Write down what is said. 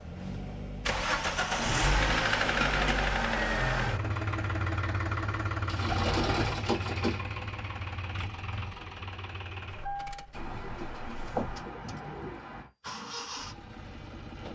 (no speech)